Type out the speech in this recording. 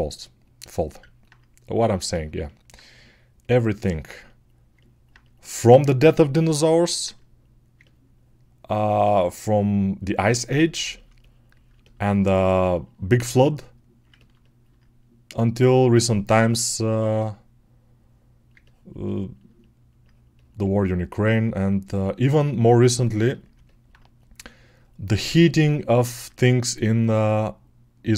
False. What I'm saying, yeah. Everything from the death of dinosaurs, from the Ice Age and the Big Flood until recent times, the war in Ukraine, and even more recently, the heating of things in